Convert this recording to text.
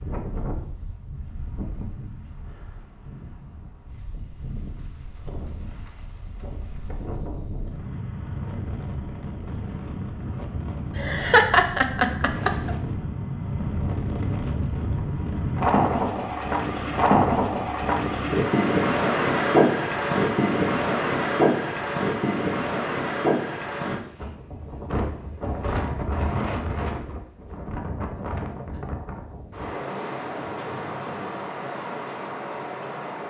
(no speech)